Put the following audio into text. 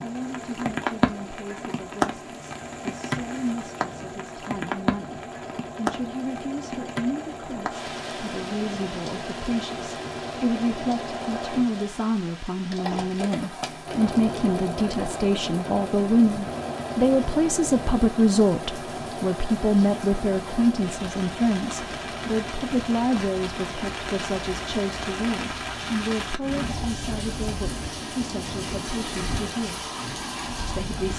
It would reflect eternal dishonor upon him among the men, and make him the detestation of all the women. They were places of public resort, where people met with their acquaintances and friends, where public libraries were kept for such as chose to read, and where poets recited their works to such as had patience to hear. They had